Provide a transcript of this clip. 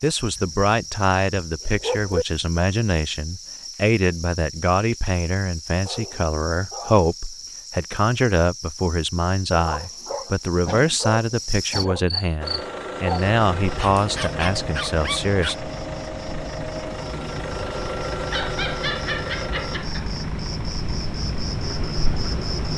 This was the bright tide of the picture which his imagination, aided by that gaudy painter and fancy colorer, Hope, had conjured up before his mind's eye. But the reverse side of the picture was at hand, and now he paused to ask himself seriously,